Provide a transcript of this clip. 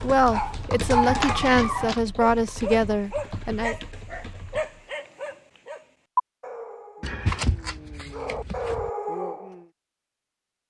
Well, it's a lucky chance that has brought us together, and I...